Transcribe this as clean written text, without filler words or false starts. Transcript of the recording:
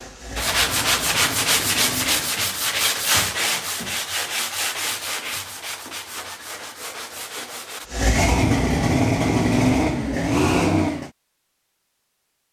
(no speech)